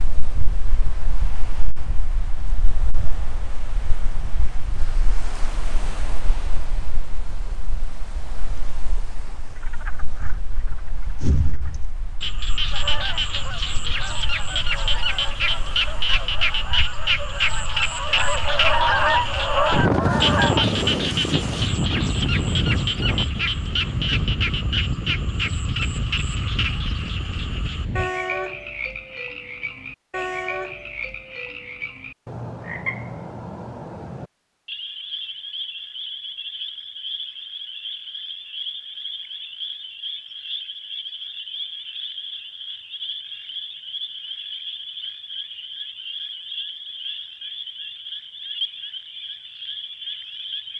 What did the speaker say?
(no speech)